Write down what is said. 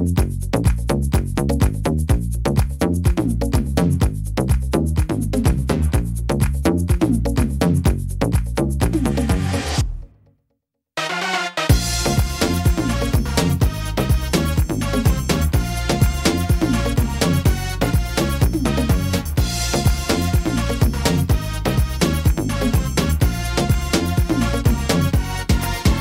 (no speech)